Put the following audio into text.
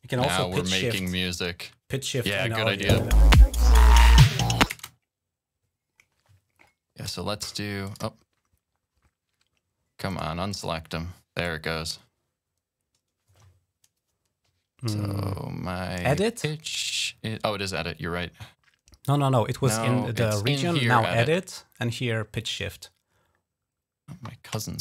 You can also pitch shift. Now we're making music. Pitch shift. Yeah, good idea. Yeah, so let's do... Oh. Come on, unselect him. There it goes. So my edit? Pitch... Oh, it is edit. You're right. No. It was in the region. Now edit. And here pitch shift. Oh, my cousin's